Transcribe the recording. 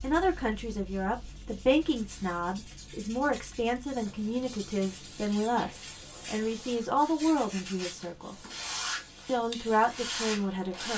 In other countries of Europe, the banking snob is more expansive and communicative than with us, and receives all the world into his circle. Shown throughout displaying what had occurred.